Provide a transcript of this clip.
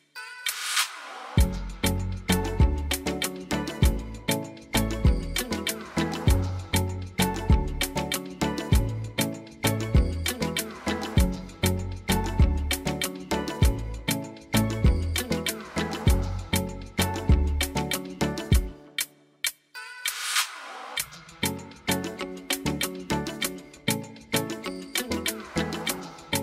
(no speech)